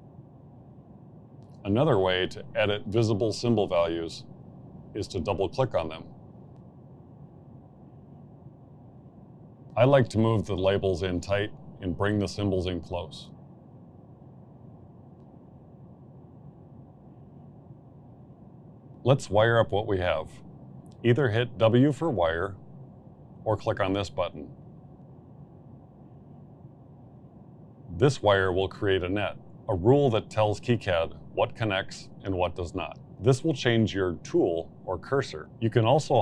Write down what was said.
Another way to edit visible symbol values is to double-click on them. I like to move the labels in tight and bring the symbols in close. Let's wire up what we have. Either hit W for wire or click on this button. This wire will create a net, a rule that tells KiCad what connects and what does not. This will change your tool or cursor. You can also